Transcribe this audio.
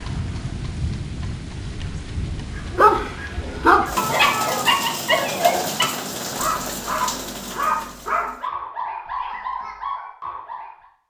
(no speech)